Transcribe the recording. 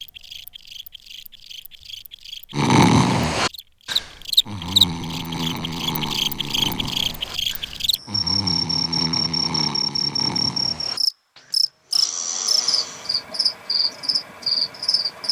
(no speech)